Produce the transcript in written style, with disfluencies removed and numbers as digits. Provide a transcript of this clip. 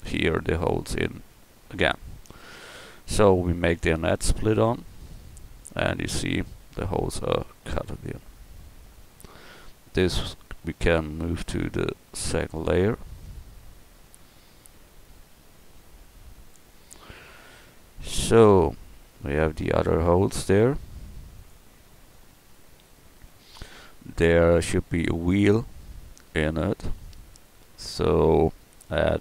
here the holes in again. So we make the net split on, and you see the holes are cut again. This we can move to the second layer. So we have the other holes there. There should be a wheel in it, so add